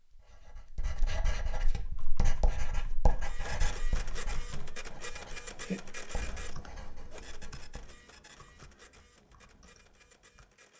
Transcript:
(no speech)